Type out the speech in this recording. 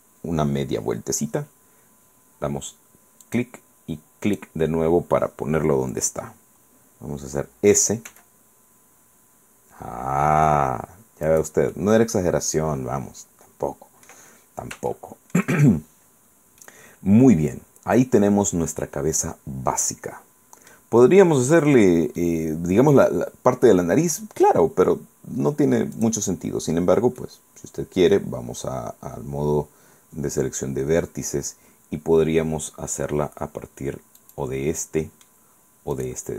una media vueltecita, damos clic y clic de nuevo para ponerlo donde está. Vamos a hacer S. Ya ve usted, no era exageración, vamos, tampoco. Muy bien, ahí tenemos nuestra cabeza básica. Podríamos hacerle, digamos, la parte de la nariz, claro, pero no tiene mucho sentido. Sin embargo, pues, si usted quiere, vamos al modo de selección de vértices y podríamos hacerla a partir o de este